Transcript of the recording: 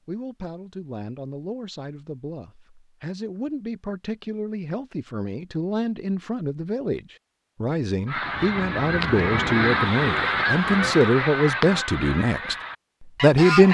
we will paddle to land on the lower side of the bluff, as it wouldn't be particularly healthy for me to land in front of the village." Rising, he went out of doors to reconnoiter and consider what was best to do next. That he had been